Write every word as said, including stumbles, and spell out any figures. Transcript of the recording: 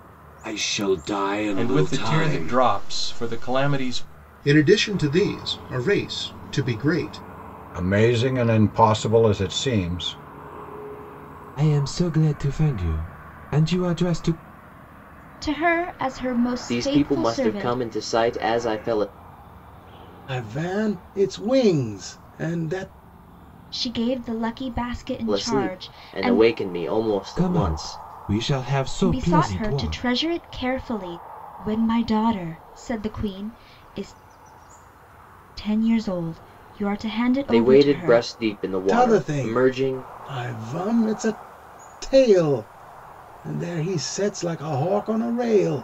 I shall die in and with the time. Tear that drops for the calamities. In addition to these, a race to be great. Amazing and impossible as it seems. I am so glad to find you, and you are dressed to... To her as her most These faithful people must servant. Have come into sight as I fell... A van, its wings, and that... She gave the lucky basket in charge, and, and awakened me almost at once. We shall have so pleasant besought her walk. To treasure it carefully. When my daughter, said the queen, is ten years old, you are to hand it they over to her. They waded breast deep in the water, thing. Emerging... I vum, it's a tail, and there he sits like a hawk on a rail.